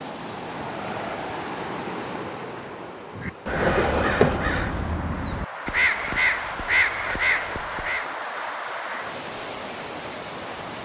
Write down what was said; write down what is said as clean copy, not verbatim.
(no speech)